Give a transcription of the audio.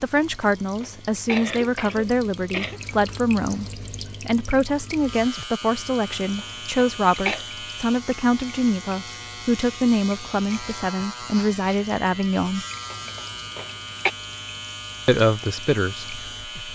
The French cardinals, as soon as they recovered their liberty, fled from Rome, and protesting against the forced election, chose Robert, son of the Count of Geneva, who took the name of Clement VII and resided at Avignon. Of the Spitters.